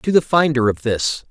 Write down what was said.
to the finder of this.